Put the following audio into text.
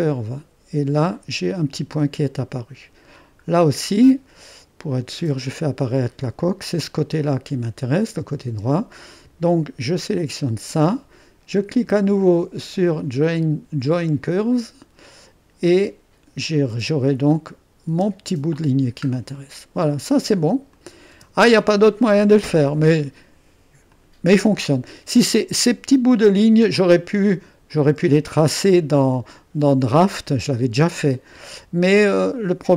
curve. Et là, j'ai un petit point qui est apparu. Là aussi, pour être sûr, je fais apparaître la coque. C'est ce côté-là qui m'intéresse, le côté droit. Donc, je sélectionne ça. Je clique à nouveau sur Join Curves. Et j'aurai donc mon petit bout de lignée qui m'intéresse. Voilà, ça c'est bon. Ah, il n'y a pas d'autre moyen de le faire, mais il fonctionne. Si ces petits bouts de ligne, j'aurais pu les tracer dans Draft, je l'avais déjà fait. Mais le problème,